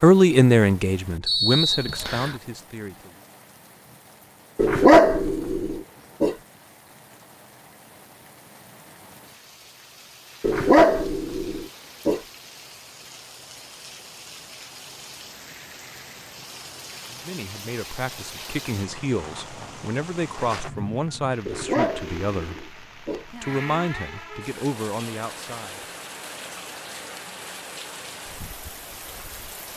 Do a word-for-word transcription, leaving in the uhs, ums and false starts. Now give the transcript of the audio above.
Early in their engagement, Wemyss had expounded his theory to Vinny had made a practice of kicking his heels whenever they crossed from one side of the street to the other, to remind him to get over on the outside.